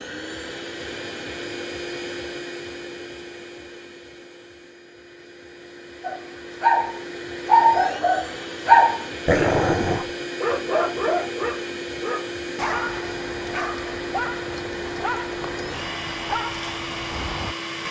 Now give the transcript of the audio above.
(no speech)